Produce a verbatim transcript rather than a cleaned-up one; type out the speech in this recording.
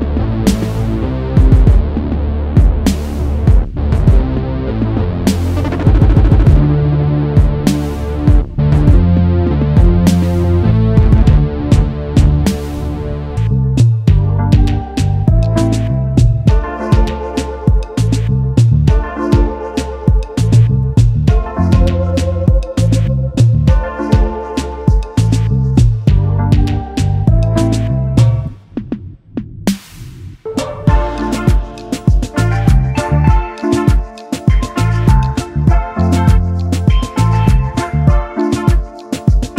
(no speech)